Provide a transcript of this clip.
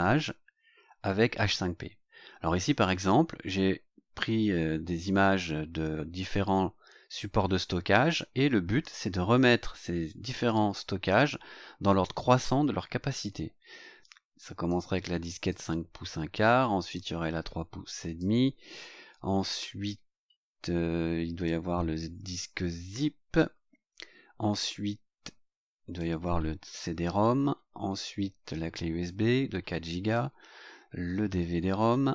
avec H5P. Alors ici par exemple, j'ai pris des images de différents supports de stockage et le but c'est de remettre ces différents stockages dans l'ordre croissant de leur capacité. Ça commencerait avec la disquette 5 pouces 1/4, ensuite il y aurait la 3 pouces et demi, ensuite il doit y avoir le disque zip, ensuite il doit y avoir le CD-ROM, ensuite la clé USB de 4 Go, le DVD-ROM,